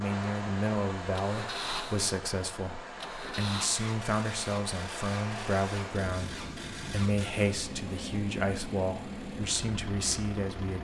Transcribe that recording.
near the middle of the valley, was successful, and we soon found ourselves on firm, gravelly ground, and made haste to the huge ice wall, which seemed to recede as we